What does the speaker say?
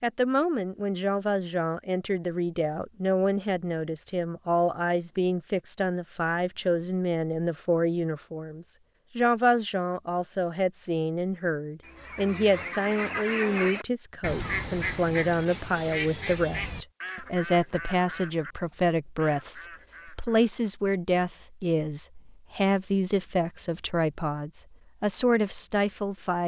At the moment when Jean Valjean entered the redoubt, no one had noticed him, all eyes being fixed on the 5 chosen men in the 4 uniforms. Jean Valjean also had seen and heard, and he had silently removed his coat and flung it on the pile with the rest. As at the passage of prophetic breaths, places where death is have these effects of tripods, a sort of stifled fire